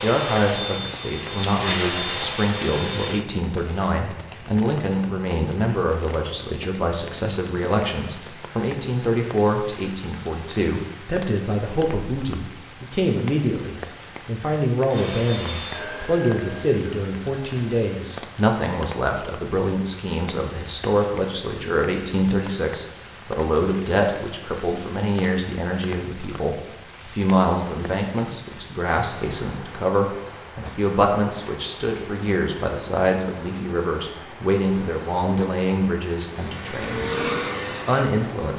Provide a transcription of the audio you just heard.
The archives of the state were not removed from Springfield until 1839, and Lincoln remained a member of the legislature by successive re-elections from 1834 to 1842. Tempted by the hope of booty, he came immediately, and finding Rome abandoned, plundered the city during 14 days. Nothing was left of the brilliant schemes of the historic legislature of 1836, but a load of debt which crippled for many years the energy of the people, a few miles of embankments which the grass hastened to cover, and a few abutments which stood for years by the sides of leafy rivers, waiting for their long delaying bridges and trains. Uninfluenced